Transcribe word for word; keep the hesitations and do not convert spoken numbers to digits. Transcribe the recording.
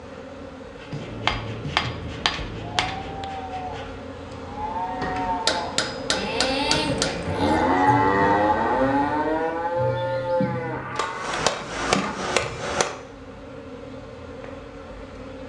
(no speech)